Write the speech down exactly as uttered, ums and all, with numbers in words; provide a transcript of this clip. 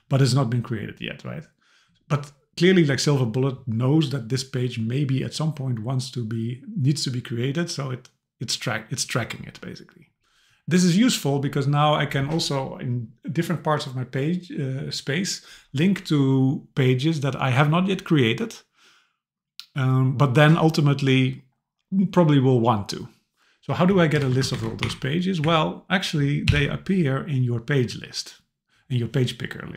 but it's not been created yet, right? But clearly, like Silver Bullet knows that this page maybe at some point wants to be needs to be created, so it it's track it's tracking it basically. This is useful because now I can also, in different parts of my page uh, space, link to pages that I have not yet created, um, but then ultimately probably will want to. So how do I get a list of all those pages? Well, actually, they appear in your page list, in your page picker list.